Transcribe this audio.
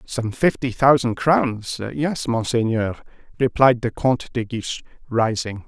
"Some 50,000 crowns, yes, monseigneur," replied the Comte de Guiche, rising.